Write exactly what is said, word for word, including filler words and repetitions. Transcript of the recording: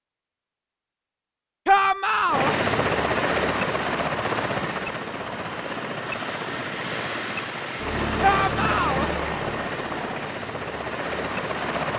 Come on!